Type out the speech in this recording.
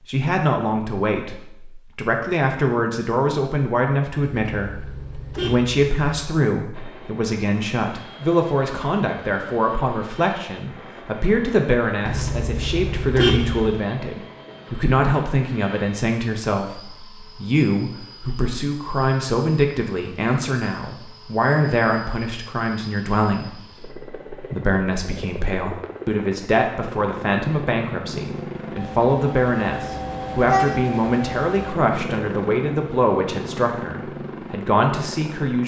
She had not long to wait. Directly afterwards the door was opened wide enough to admit her, and when she had passed through, it was again shut. Villefort's conduct, therefore, upon reflection, appeared to the Baroness as if shaped for their mutual advantage. You could not help thinking of it, and saying to yourself, "You, who pursue crime so vindictively, answer now, why are there unpunished crimes in your dwelling?" The Baroness became pale. Of his debt before the phantom of bankruptcy, and followed the Baroness, who, after being momentarily crushed under the weight of the blow which had struck her, had gone to seek her usual